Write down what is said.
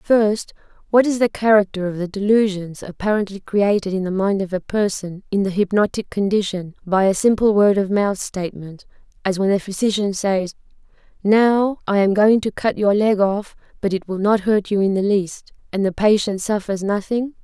First, what is the character of the delusions apparently created in the mind of a person in the hypnotic condition by a simple word-of-mouth statement, as when the physician says, "Now I am going to cut your leg off, but it will not hurt you in the least," and the patient suffers nothing?